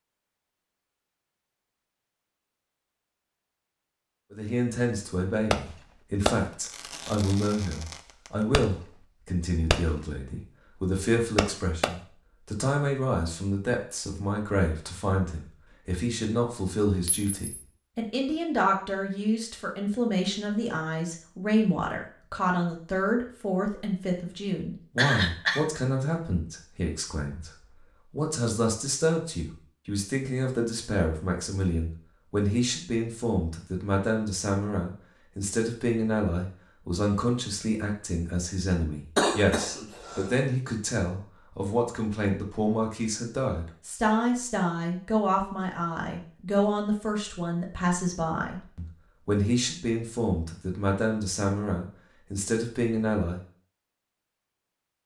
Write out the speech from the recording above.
Whether he intends to obey me. In fact, I will know him. I will, continued the old lady, with a fearful expression. The time may rise from the depths of my grave to find him, if he should not fulfill his duty. An Indian doctor used for inflammation of the eyes rainwater, caught on the 3rd, 4th, and 5th of June. Why, what can have happened? He exclaimed. What has thus disturbed you? He was thinking of the despair of Maximilian, when he should be informed that Madame de Saint-Méran, instead of being an ally, was unconsciously acting as his enemy. Yes, but then he could tell of what complaint the poor Marquise had died. Sty, sty, go off my eye, go on the first one that passes by. When he should be informed that Madame de Saint-Méran, instead of being an ally,